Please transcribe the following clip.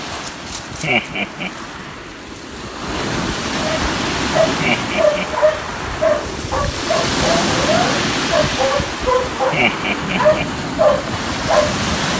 (no speech)